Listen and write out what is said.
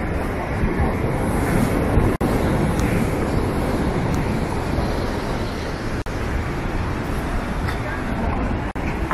(no speech)